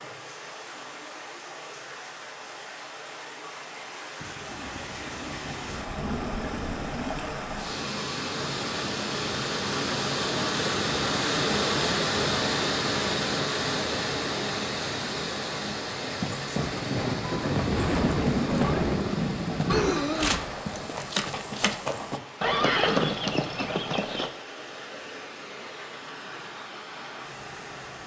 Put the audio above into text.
(no speech)